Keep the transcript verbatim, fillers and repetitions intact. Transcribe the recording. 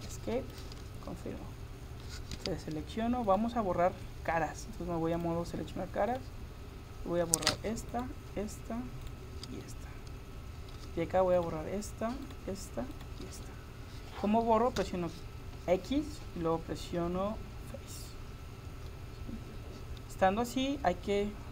Escape, confirmo. Se selecciono, vamos a borrar caras. Entonces me voy a modo seleccionar caras. Voy a borrar esta, esta y esta. Y acá voy a borrar esta, esta y esta. ¿Cómo borro? Presiono X y luego presiono Face. Estando así, hay que